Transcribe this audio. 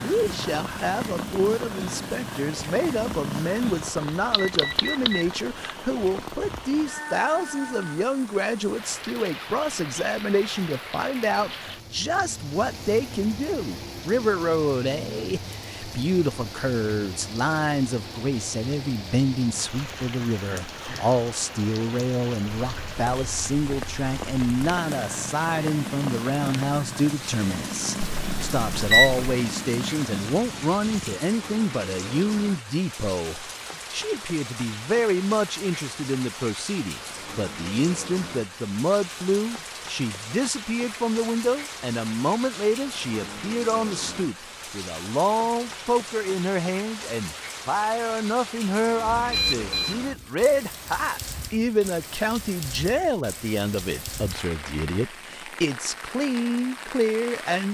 We shall have a board of inspectors made up of men with some knowledge of human nature who will put these thousands of young graduates through a cross-examination to find out just what they can do. River road, eh? Beautiful curves, lines of grace at every bending sweep of the river. All steel rail and rock ballast single track, and not a siding from the roundhouse to the terminus. Stops at all way stations and won't run into anything but a Union Depot. She appeared to be very much interested in the proceedings, but the instant that the mud flew, she disappeared from the window, and a moment later she appeared on the stoop with a long poker in her hand and fire enough in her eye to heat it red hot. Even a county jail at the end of it, observed the idiot. It's clean, clear, and